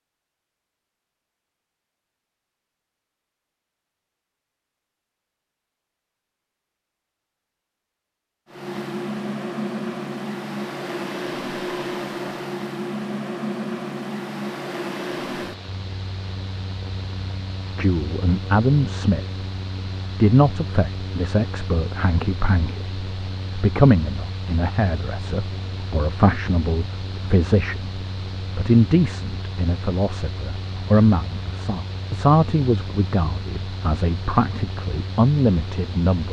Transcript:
Joule and Adam Smith did not affect this expert hanky-panky becoming enough in a hairdresser or a fashionable physician, but indecent in a philosopher or a man of science. Society was regarded as a practically unlimited number